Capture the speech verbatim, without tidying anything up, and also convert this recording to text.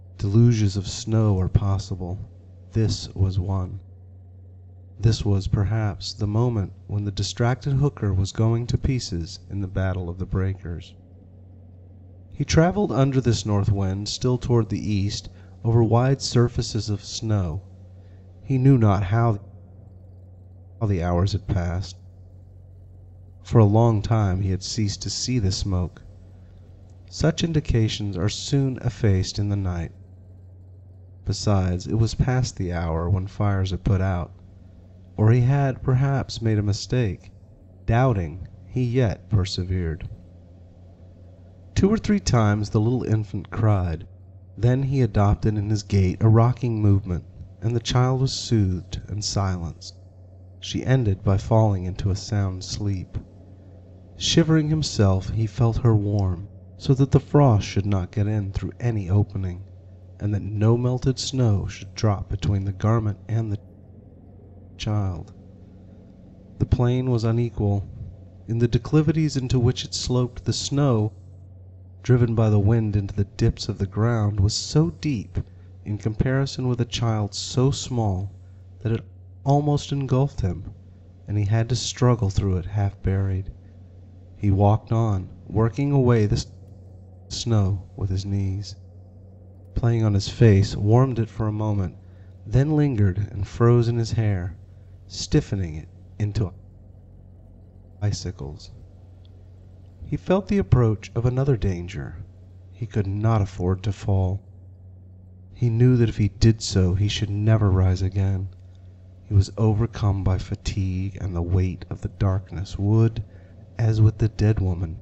Deluges of snow are possible. This was one. This was, perhaps, the moment when the distracted Hooker was going to pieces in the battle of the breakers. He traveled under this north wind still toward the east, over wide surfaces of snow. He knew not how the hours had passed. For a long time he had ceased to see the smoke. Such indications are soon effaced in the night. Besides, it was past the hour when fires are put out. Or he had perhaps made a mistake. Doubting, he yet persevered. Two or three times the little infant cried. Then he adopted in his gait a rocking movement, and the child was soothed and silenced. She ended by falling into a sound sleep. Shivering himself, he felt her warm, so that the frost should not get in through any opening, and that no melted snow should drop between the garment and the child. The plain was unequal. In the declivities into which it sloped, the snow, driven by the wind into the dips of the ground, was so deep in comparison with a child so small that it almost engulfed him, and he had to struggle through it half buried. He walked on, working away the snow with his knees. Playing on his face, warmed it for a moment, then lingered and froze in his hair, stiffening it into icicles. He felt the approach of another danger. He could not afford to fall. He knew that if he did so, he should never rise again. He was overcome by fatigue, and the weight of the darkness would, as with the dead woman,